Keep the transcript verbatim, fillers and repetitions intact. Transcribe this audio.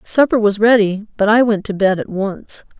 Supper was ready, but I went to bed at once.